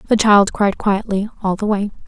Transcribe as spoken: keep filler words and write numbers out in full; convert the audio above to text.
The child cried quietly all the way.